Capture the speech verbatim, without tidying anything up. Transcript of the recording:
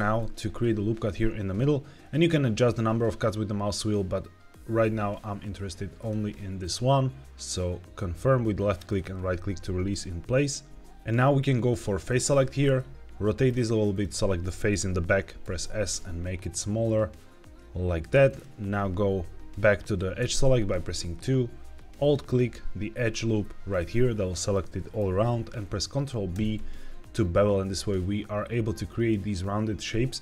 now to create a loop cut here in the middle, and you can adjust the number of cuts with the mouse wheel, but right now I'm interested only in this one. So confirm with left click and right click to release in place. And now we can go for face select here, rotate this a little bit, select the face in the back, press S and make it smaller like that. Now go back to the edge select by pressing two, alt click the edge loop right here, that will select it all around, and press control B to bevel, and this way we are able to create these rounded shapes